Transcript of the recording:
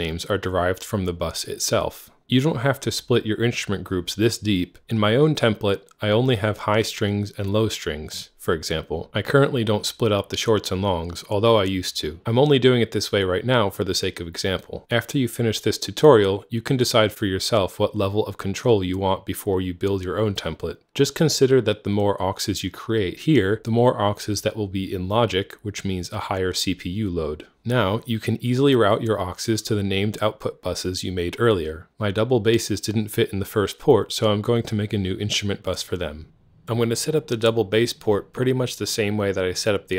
names are derived from the bus itself. You don't have to split your instrument groups this deep. In my own template, I only have high strings and low strings, for example. I currently don't split up the shorts and longs, although I used to. I'm only doing it this way right now for the sake of example. After you finish this tutorial, you can decide for yourself what level of control you want before you build your own template. Just consider that the more auxes you create here, the more auxes that will be in logic, which means a higher CPU load. Now, you can easily route your auxes to the named output buses you made earlier. My double basses didn't fit in the first port, so I'm going to make a new instrument bus for them. I'm going to set up the double bass port pretty much the same way that I set up the